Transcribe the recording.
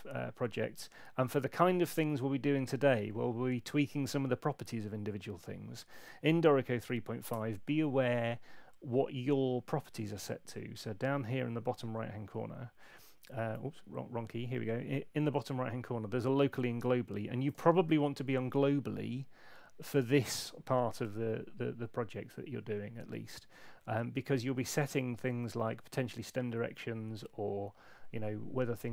projects, and for the kind of things we'll be doing today, we'll be tweaking some of the properties of individual things. In Dorico 3.5, be aware what your properties are set to. So down here in the bottom right hand corner, oops, wrong key, here we go. In the bottom right hand corner there's a locally and globally, and you probably want to be on globally for this part of the project that you're doing, at least, because you'll be setting things like potentially stem directions, or whether things